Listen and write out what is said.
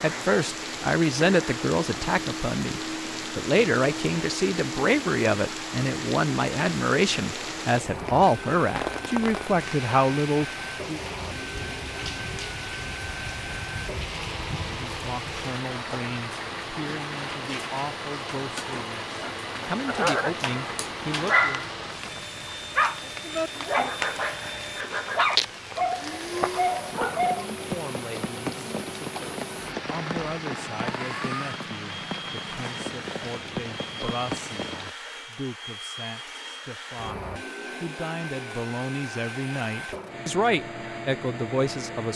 At first, I resented the girl's attack upon me, but later I came to see the bravery of it, and it won my admiration, as had all her acts. She reflected how little nocturnal dreams, peering into the awful ghostliness. Coming to the opening, he looked in. On her other side was the nephew, the Prince of Forte Braccio, Duke of San Stefano, who dined at Bologna's every night. He's right, echoed the voices of a